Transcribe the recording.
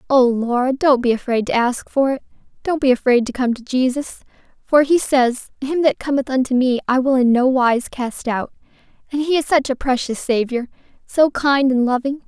Oh, Lord, don't be afraid to ask for it. Don't be afraid to come to Jesus. For he says, Him that cometh unto me I will in no wise cast out. And he is such a precious Savior, so kind and loving.